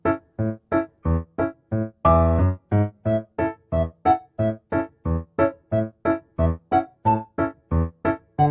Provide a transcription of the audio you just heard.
(no speech)